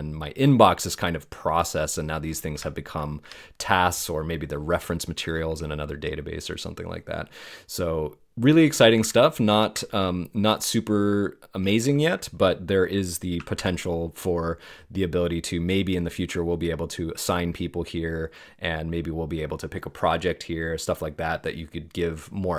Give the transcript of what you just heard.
my inbox is kind of processed, and now these things have become tasks, or maybe they're reference materials in another database or something like that. So really exciting stuff, not super amazing yet, but there is the potential for the ability to maybe in the future we'll be able to assign people here, and maybe we'll be able to pick a project here, stuff like that, that you could give more